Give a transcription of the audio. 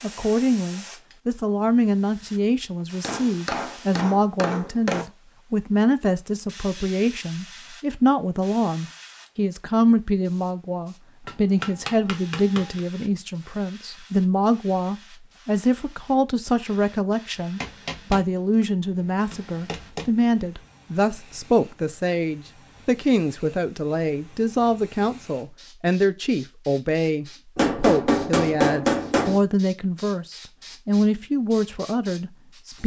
Accordingly, this alarming annunciation was received, as Magua intended, with manifest disapprobation, if not with alarm. "He is come," repeated Magua, bending his head with the dignity of an Eastern prince. Then Magua, as if recalled to such a recollection by the allusion to the massacre, demanded: "Thus spoke the sage: The kings without delay Dissolve the council, and their chief obey." Pope Iliad. More than they conversed, and when a few words were uttered,